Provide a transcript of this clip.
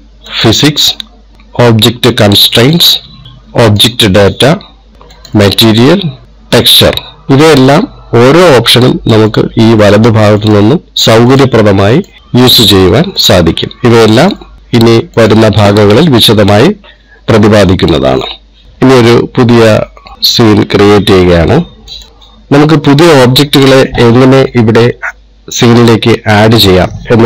physics, object constraints, object data, material, texture. ഇവയെല്ലാം ഓരോ ഓപ്ഷനും നമുക്ക് ഈ വലതു ഭാഗത്തു നിന്നും സൗകര്യപ്രദമായി യൂസ് ചെയ്യുവാൻ സാധിക്കും. ഇവയെല്ലാം ഇനി വരുന്ന ഭാഗങ്ങളിൽ വിശദമായി പ്രതിപാദിക്കുന്നതാണ്. ഇനി ഒരു പുതിയ സീൻ ക്രിയേറ്റ് ചെയ്യുകയാണ്. നമുക്ക് പുതിയ ഓബ്ജക്റ്റുകളെ എങ്ങനെ ഇവിടെ സീനിലേക്ക് ആഡ് ചെയ്യാം എന്ന്